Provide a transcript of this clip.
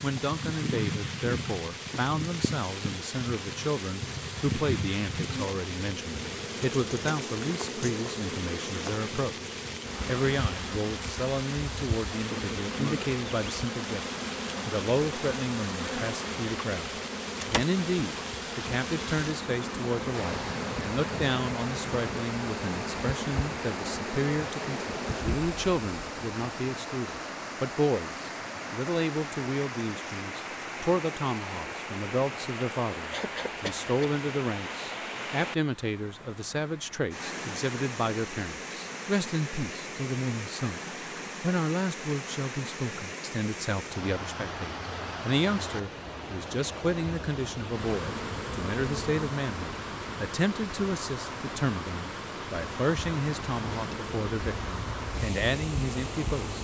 When Duncan and David, therefore, found themselves in the center of the children, who played the antics already mentioned, it was without the least previous intimation of their approach. Every eye rolled sullenly toward the individual indicated by the simple gesture, and a low, threatening murmur passed through the crowd. Then, indeed, the captive turned his face toward the light, and looked down on the stripling with an expression that was superior to contempt. The little children would not be excluded, but boys, little able to wield the instruments, tore the tomahawks from the belts of their fathers, and stole into the ranks, apt imitators of the savage traits exhibited by their parents. "Rest in peace till the morning sun, when our last word shall be spoken," extended itself to the other spectators; and a youngster, who was just quitting the condition of a boy to enter the state of manhood, attempted to assist the termagant by flourishing his tomahawk before their victim, and adding his empty boast